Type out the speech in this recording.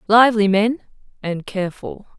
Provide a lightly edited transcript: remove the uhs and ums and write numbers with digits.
lively men and careful.